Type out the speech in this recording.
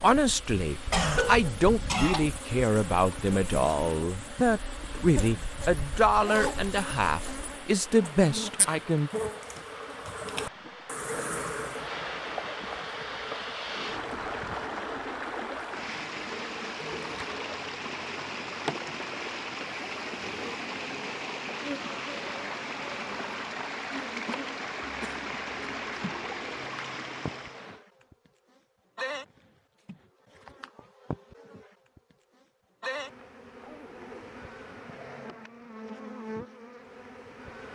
Honestly, I don't really care about them at all. But really, $1.50 is the best I can...